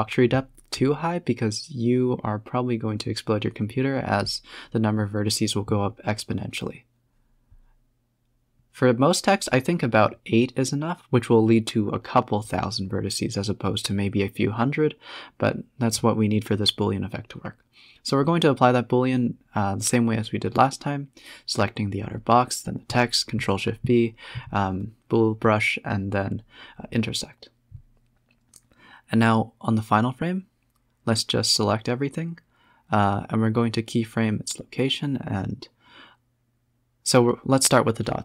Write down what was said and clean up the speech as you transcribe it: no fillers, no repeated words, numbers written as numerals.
geometry depth too high because you are probably going to explode your computer as the number of vertices will go up exponentially. For most text, I think about 8 is enough, which will lead to a couple thousand vertices as opposed to maybe a few hundred, but that's what we need for this Boolean effect to work. So we're going to apply that Boolean the same way as we did last time, selecting the outer box, then the text, Control-Shift-B, bool brush, and then intersect. And now on the final frame, let's just select everything, and we're going to keyframe its location. And so let's start with the dots.